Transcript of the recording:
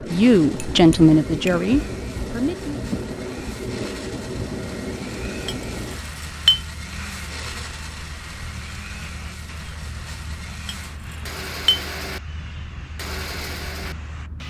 You, gentlemen of the jury, permit me.